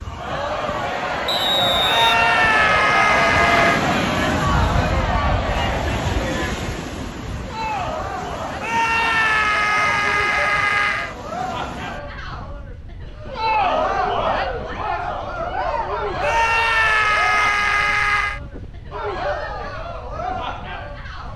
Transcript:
(no speech)